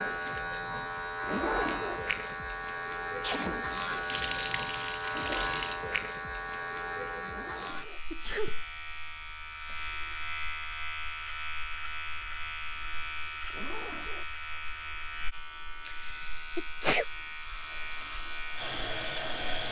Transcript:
(no speech)